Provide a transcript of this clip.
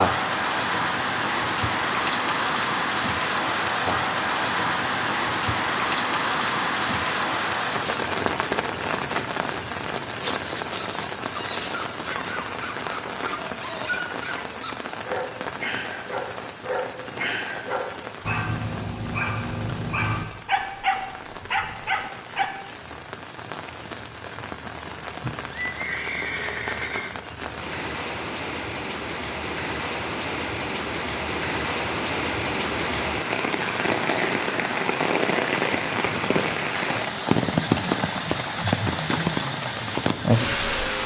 (no speech)